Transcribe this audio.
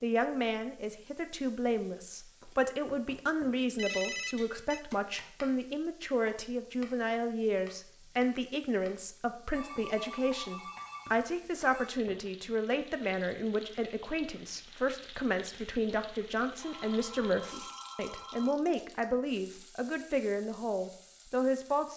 The young man is hitherto blameless, but it would be unreasonable to expect much from the immaturity of juvenile years, and the ignorance of princely education. I take this opportunity to relate the manner in which an acquaintance first commenced between Dr. Johnson and Mr. Murphy, and will make, I believe, a good figure in the whole, though his faults